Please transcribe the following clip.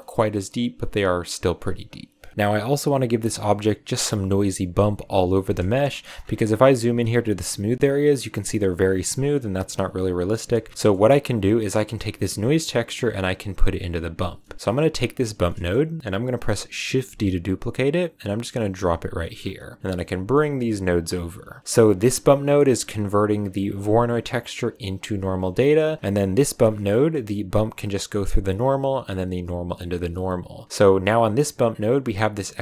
quite as deep, but they are still pretty deep. Now I also want to give this object just some noisy bump all over the mesh, because if I zoom in here to the smooth areas, you can see they're very smooth and that's not really realistic. So what I can do is I can take this noise texture and I can put it into the bump. So I'm going to take this bump node and I'm going to press Shift D to duplicate it, and I'm just going to drop it right here. And then I can bring these nodes over. So this bump node is converting the Voronoi texture into normal data, and then this bump node, the bump can just go through the normal and then the normal into the normal. So now on this bump node, we have this